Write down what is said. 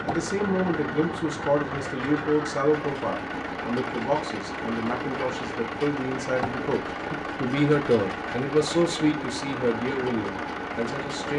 At the same moment, a glimpse was caught of Mr. Leopold Salokopa amid the boxes and the macintoshes that filled the inside of the coach, to be her turn, and it was so sweet to see her dear William, and such a strange